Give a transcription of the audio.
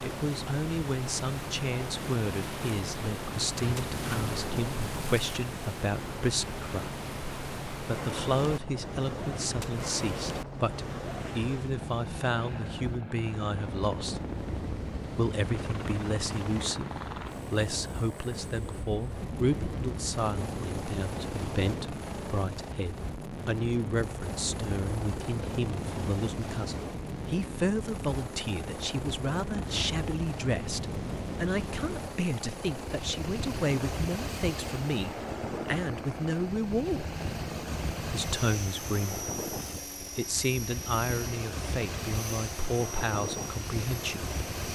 It was only when some chance word of his led Christina to ask him a question about Biskra that the flow of his eloquence suddenly ceased. But even if I found the human being I have lost, will everything be less elusive, less hopeless than before? Reuben looked silently down to the bent, bright head, a new reverence stirring within him for the little cousin. He further volunteered that she was rather shabbily dressed, and I can't bear to think that she went away with no thanks from me, and with no reward. His tone was grim. It seemed an irony of fate beyond my poor powers of comprehension.